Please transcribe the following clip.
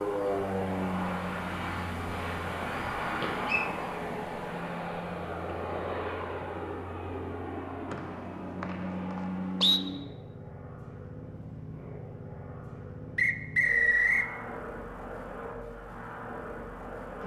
(no speech)